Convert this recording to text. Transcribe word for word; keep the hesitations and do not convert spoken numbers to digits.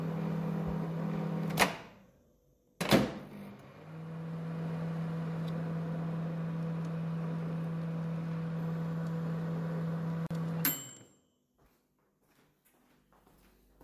(no speech)